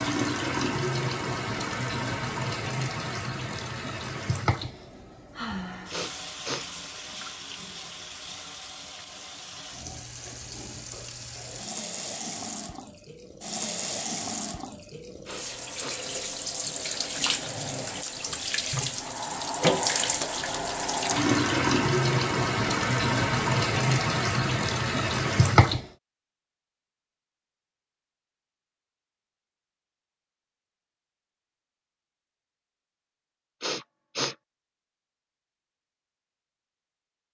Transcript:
(no speech)